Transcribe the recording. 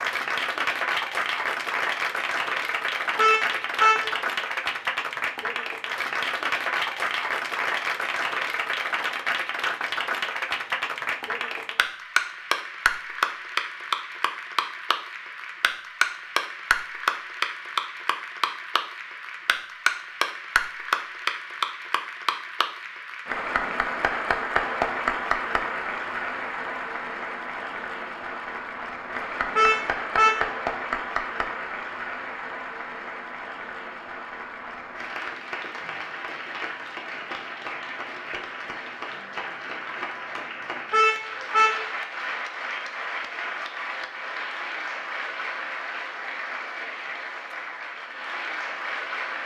(no speech)